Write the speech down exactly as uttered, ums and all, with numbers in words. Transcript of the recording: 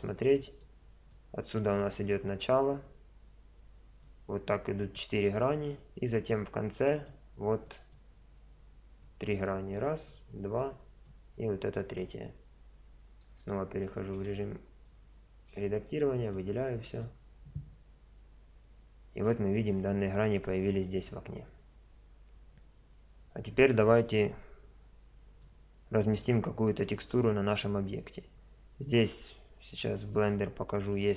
смотреть. Отсюда у нас идет начало. Вот так идут четыре грани. И затем в конце вот три грани. Раз, два и вот это третье. Снова перехожу в режим редактирования, выделяю все. И вот мы видим, данные грани появились здесь в окне. А теперь давайте разместим какую-то текстуру на нашем объекте. Здесь сейчас в Blender покажу, есть